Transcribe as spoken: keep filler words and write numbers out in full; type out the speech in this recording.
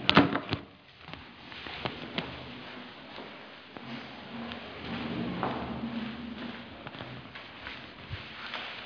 (no speech)